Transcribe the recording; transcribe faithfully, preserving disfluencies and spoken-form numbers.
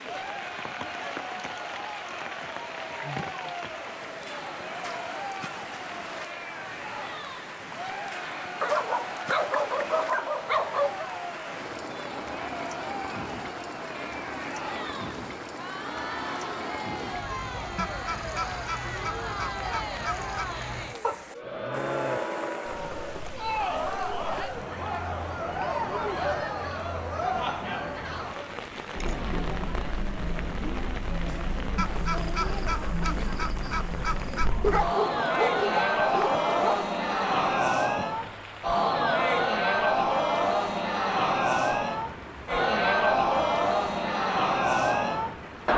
(no speech)